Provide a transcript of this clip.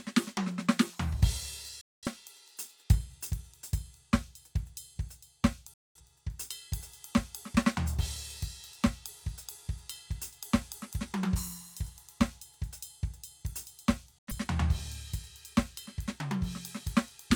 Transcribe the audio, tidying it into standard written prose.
(no speech)